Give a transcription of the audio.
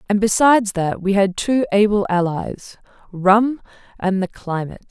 And besides that, we had two able allies, rum and the climate.